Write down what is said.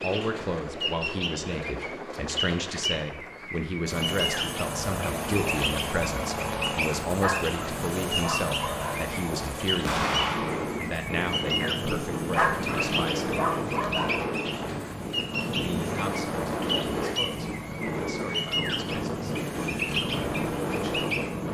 All were clothed while he was naked, and strange to say, when he was undressed, he felt somehow guilty in their presence, and was almost ready to believe himself that he was inferior to them, that now they had a perfect right to despise him. Being outside his clothes, sorry about his presence.